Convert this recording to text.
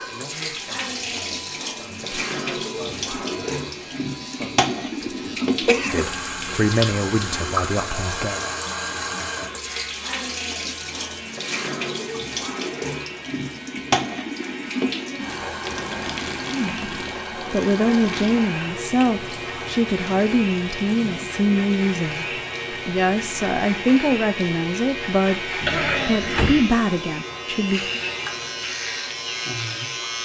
Long shadows closed and suddenly wafted through many a winter by the upland gale. But with only Jane and myself, she could hardly maintain a single musing. Yes, I think I recognize it, but be bad again should be...